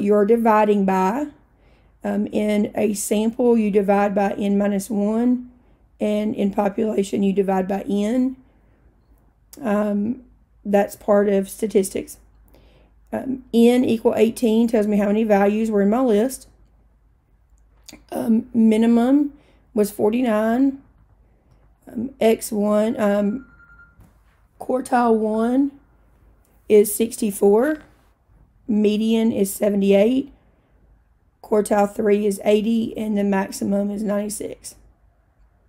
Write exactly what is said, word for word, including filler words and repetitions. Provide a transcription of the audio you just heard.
you're dividing by. Um, in a sample, you divide by n minus one, and in population, you divide by n. Um, that's part of statistics. Um, n equal eighteen tells me how many values were in my list. Um, minimum was forty-nine. Um, X one, um, quartile one is sixty-four. Median is seventy-eight. Quartile three is eighty, and the maximum is ninety-six.